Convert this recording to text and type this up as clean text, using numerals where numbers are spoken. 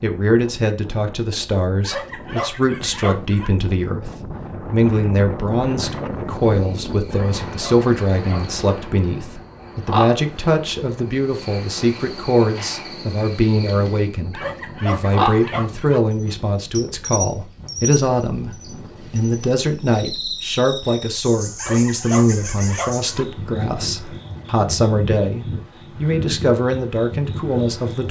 It reared its head to talk to the stars, its roots struck deep into the earth, mingling their bronzed coils with those of the silver dragon that slept beneath. With the magic touch of the beautiful, the secret chords of our being are awakened. We vibrate and thrill in response to its call. It is autumn. In the desert night, sharp like a sword, gleams the moon upon the frosted grass. Hot summer day. You may discover in the darkened coolness of the